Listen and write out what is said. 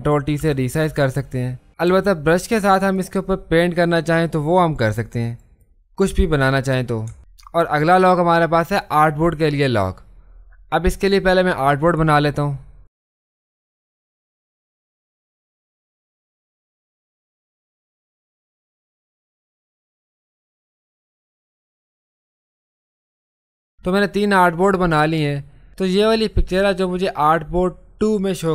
Control T से resize कर सकते हैं। अलबत्ता ब्रश के साथ हम इसके ऊपर पेंट करना चाहें तो वो हम कर सकते हैं, कुछ भी बनाना चाहें तो। और अगला लॉक हमारे पास है आर्टबोर्ड के लिए लॉक। अब इसके लिए पहले मैं आर्टबोर्ड बना लेता हूँ। तो मैंने 3 आर्टबोर्ड बना लिए हैं। तो ये वाली पिक्चर है जो मुझे आर्टबोर्ड 2 में शो